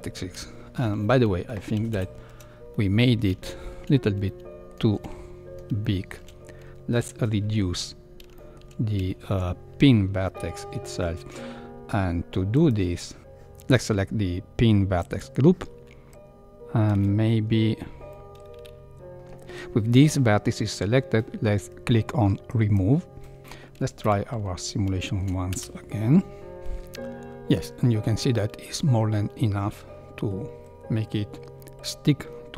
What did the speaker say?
By the way, I think that we made it a little bit too big. Let's reduce the pin vertex itself, and to do this, let's select the pin vertex group. Maybe with these vertices selected, let's click on remove. Let's try our simulation once again. Yes, and you can see that it's more than enough to make it stick